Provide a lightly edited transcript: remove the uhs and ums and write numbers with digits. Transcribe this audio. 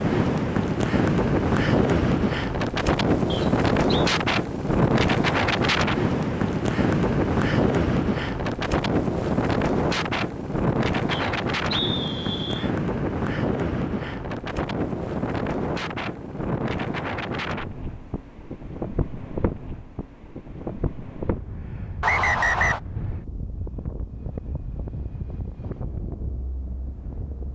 (no speech)